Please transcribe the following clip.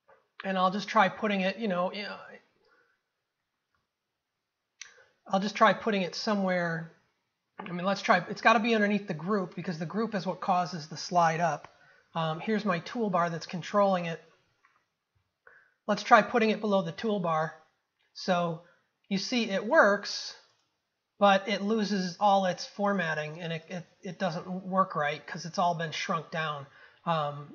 And I'll just try putting it, I'll just try putting it somewhere. I mean, let's try, it's got to be underneath the group because the group is what causes the slide up. Here's my toolbar that's controlling it. Let's try putting it below the toolbar. So you see it works, but it loses all its formatting and it doesn't work right because it's all been shrunk down.